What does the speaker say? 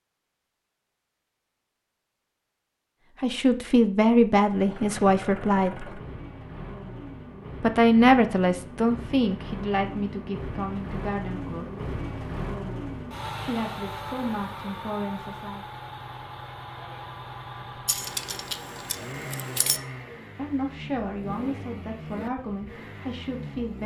I should feel very badly, his wife replied. But I nevertheless don't think he'd like me to keep coming to Garden Grove. He has lived so much in foreign society. I'm not sure, you only said that for argument. I should feel